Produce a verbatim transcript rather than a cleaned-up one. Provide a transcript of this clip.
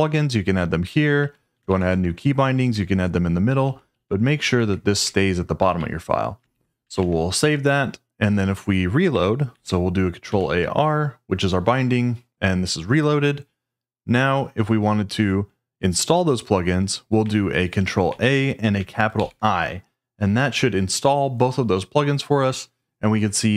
plugins, you can add them here. If you want to add new key bindings, you can add them in the middle, but make sure that this stays at the bottom of your file. So we'll save that. And then if we reload, so we'll do a control A R, which is our binding, and this is reloaded. Now, if we wanted to install those plugins, we'll do a control A and a capital I, and that should install both of those plugins for us. And we can see